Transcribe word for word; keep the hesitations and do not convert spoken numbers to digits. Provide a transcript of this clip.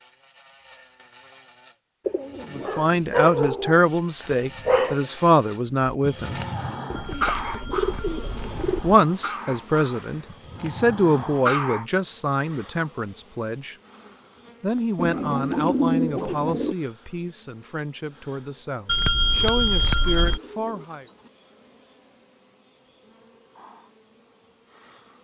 would find out his terrible mistake that his father was not with him. Once, as president, he said to a boy who had just signed the temperance pledge. Then he went on outlining a policy of peace and friendship toward the South, showing a spirit far higher.